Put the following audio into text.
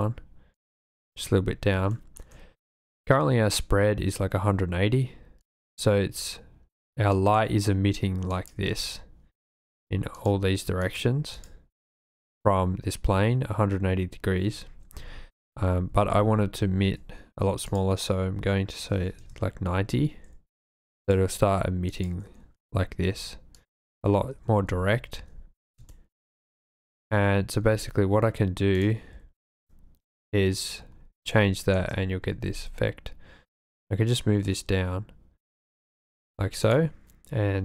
just a little bit down. Currently our spread is like 180, so it's our light is emitting like this in all these directions from this plane, 180 degrees. But I want it to emit a lot smaller, so I'm going to say like 90. So it'll start emitting like this, a lot more direct. And so basically what I can do is change that and you'll get this effect. I can just move this down like so, and